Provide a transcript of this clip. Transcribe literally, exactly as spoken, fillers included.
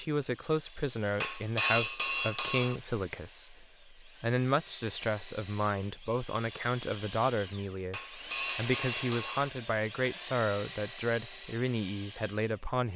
he was a close prisoner in the house of King Phylacus, and in much distress of mind, both on account of the daughter of Neleus, and because he was haunted by a great sorrow that dread Erinyes had laid upon